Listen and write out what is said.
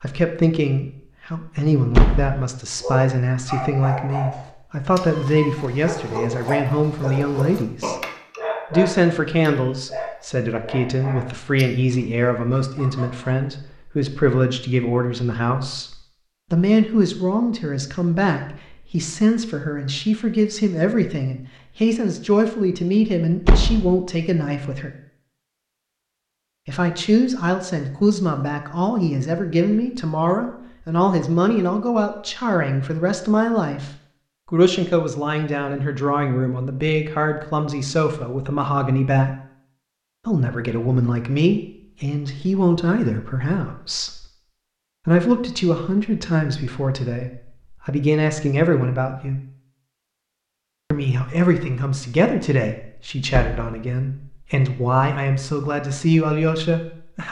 I've kept thinking how anyone like that must despise a nasty thing like me. I thought that the day before yesterday as I ran home from the young ladies. "Do send for candles," said Rakitin with the free and easy air of a most intimate friend who is privileged to give orders in the house. "The man who has wronged her has come back. He sends for her, and she forgives him everything, and hastens joyfully to meet him, and she won't take a knife with her. If I choose, I'll send Kuzma back all he has ever given me tomorrow, and all his money, and I'll go out charing for the rest of my life." Grushenka was lying down in her drawing room on the big, hard, clumsy sofa with a mahogany back. "He'll never get a woman like me, and he won't either, perhaps. And I've looked at you 100 times before today. I began asking everyone about you. For me, how everything comes together today," she chattered on again. "And why I am so glad to see you, Alyosha.